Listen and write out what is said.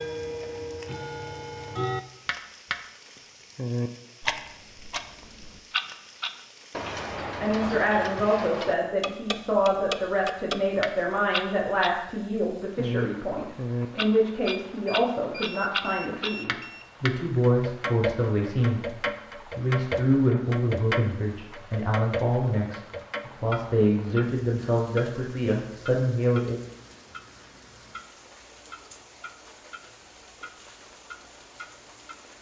And Mr. Adams also says that he saw that the rest had made up their minds at last to yield the fishery point, in which case he also could not sign the treaty. The two boys, Forrest and Lacey, raced through and over the broken bridge, and Alan followed next, whilst they exerted themselves desperately. A sudden hail hit.